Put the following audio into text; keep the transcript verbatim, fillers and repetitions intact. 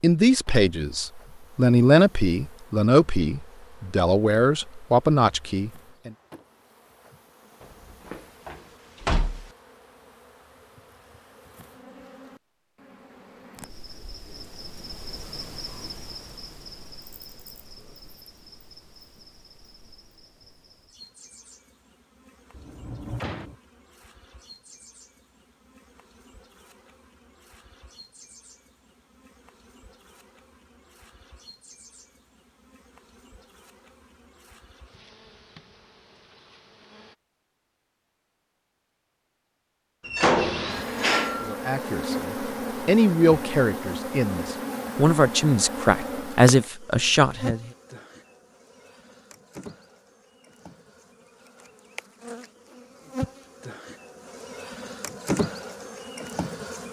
In these pages, Lenni Lenape, Lenape, Delawares, Wapanachki, and accuracy, any real characters in this. One of our chimneys cracked, as if a shot had hit.